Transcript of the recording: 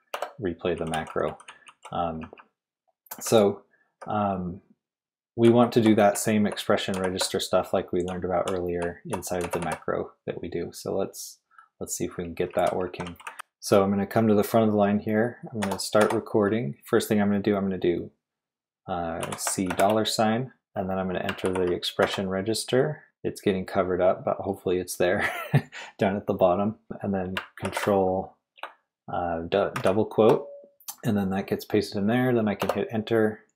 replay the macro. We want to do that same expression register stuff like we learned about earlier inside of the macro that we do. So let's see if we can get that working. So I'm going to come to the front of the line here. I'm going to start recording. First thing I'm going to do C $, and then I'm going to enter the expression register. It's getting covered up, but hopefully it's there down at the bottom. And then Control double quote, and then that gets pasted in there. Then I can hit enter,